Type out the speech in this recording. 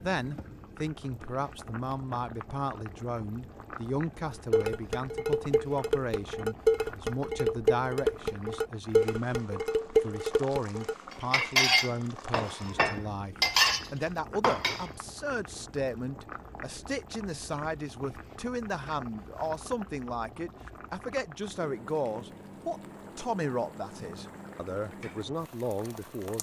Then, thinking perhaps the man might be partly drowned, the young castaway began to put into operation as much of the directions as he remembered for restoring partially drowned persons to life. And then that other absurd statement, a stitch in the side is worth 2 in the hand, or something like it. I forget just how it goes. What Tommy rot that is. Rather, it was not long before